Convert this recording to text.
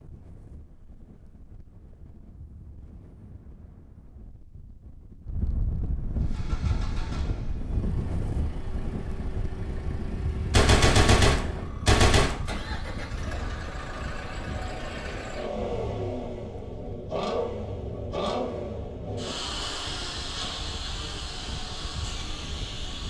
(no speech)